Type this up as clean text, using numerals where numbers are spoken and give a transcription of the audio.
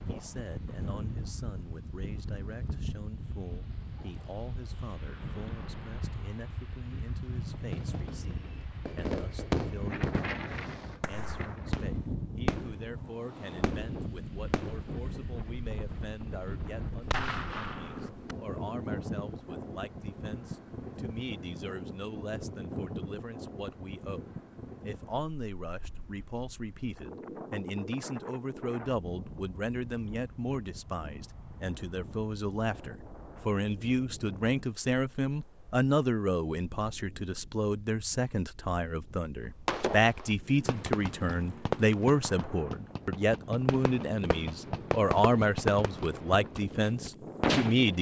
He said, and on his Son with rays direct shone full, He all his Father full expressed Ineffably into his face received, and thus the filial God answering spake: He who therefore can invent with what more forcible we may offend our yet unruly enemies, or arm ourselves with like defense, to me deserves no less than for deliverance what we owe. If on they rushed, repulse repeated, and indecent overthrow doubled, would render them yet more despised, and to their foes a laughter. For in view stood rank of seraphim, another row in posture to displode their second tire of thunder. Back defeated to return, they worse abhorred, yet unwounded enemies, or arm ourselves with like defense, to me